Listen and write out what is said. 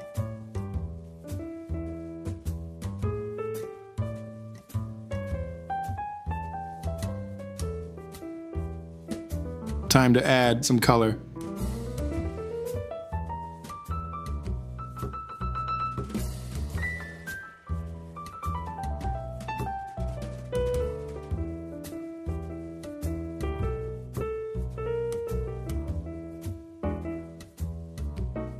Time to add some color.